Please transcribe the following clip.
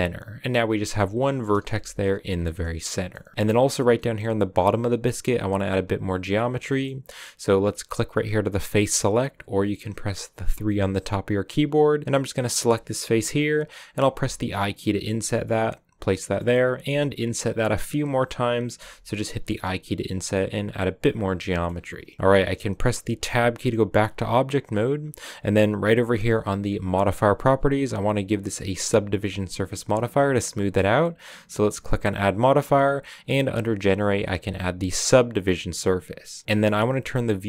center. And now we just have one vertex there in the very center. And then also right down here on the bottom of the biscuit, I want to add a bit more geometry. So let's click right here to the face select, or you can press the 3 on the top of your keyboard. And I'm just going to select this face here, and I'll press the I key to inset that. Place that there and inset that a few more times. So just hit the I key to inset and add a bit more geometry. All right, I can press the tab key to go back to object mode. And then right over here on the modifier properties, I want to give this a subdivision surface modifier to smooth that out. So let's click on add modifier, and under generate, I can add the subdivision surface. And then I want to turn the